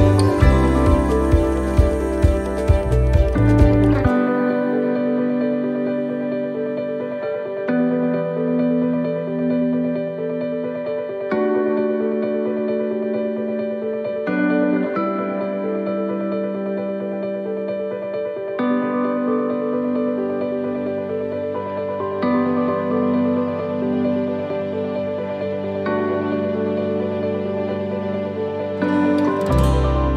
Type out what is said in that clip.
(no speech)